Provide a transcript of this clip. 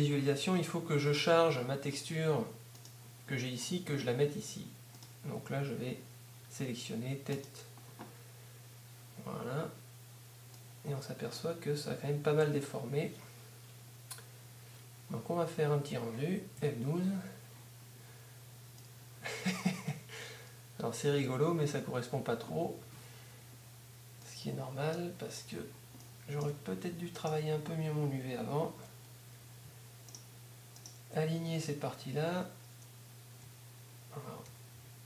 Visualisation, il faut que je charge ma texture que j'ai ici, que je la mette ici. Donc là, je vais sélectionner tête. Voilà. Et on s'aperçoit que ça a quand même pas mal déformé. Donc on va faire un petit rendu, F12. Alors c'est rigolo, mais ça correspond pas trop. Ce qui est normal, parce que j'aurais peut-être dû travailler un peu mieux mon UV avant. Aligner ces parties-là.